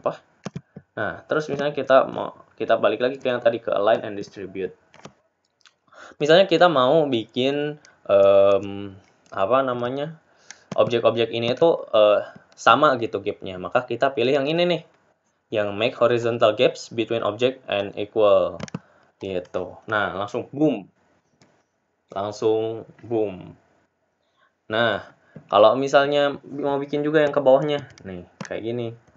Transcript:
Nah, terus misalnya kita balik lagi ke yang tadi, ke align and distribute. Misalnya kita mau bikin objek-objek ini tuh sama gitu gapnya, maka kita pilih yang ini nih, yang make horizontal gaps between object and equal gitu. Nah, langsung boom. Nah, kalau misalnya mau bikin juga yang ke bawahnya nih, kayak gini,